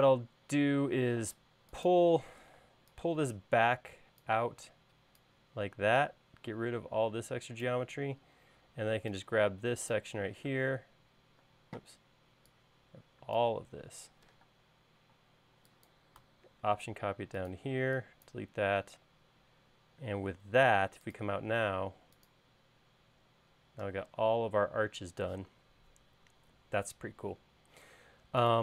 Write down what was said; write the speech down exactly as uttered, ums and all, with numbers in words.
what I'll do is pull, pull this back out like that, get rid of all this extra geometry, and then I can just grab this section right here, oops, all of this, option copy it down here, delete that, and with that, if we come out now, now we got all of our arches done. That's pretty cool. Um,